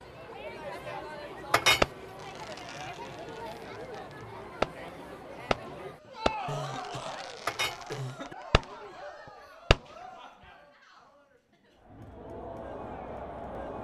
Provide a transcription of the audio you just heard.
(no speech)